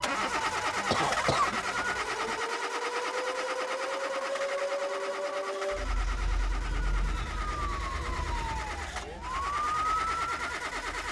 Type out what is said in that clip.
(no speech)